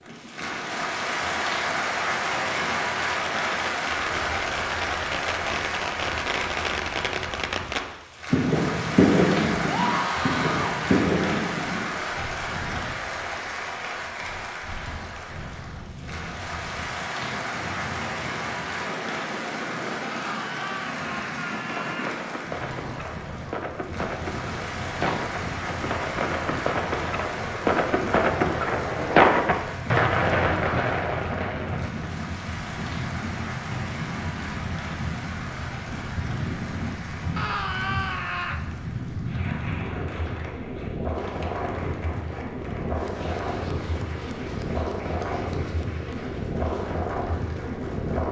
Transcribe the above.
(no speech)